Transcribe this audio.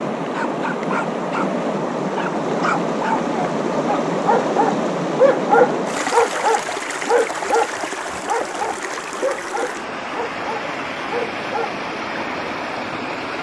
(no speech)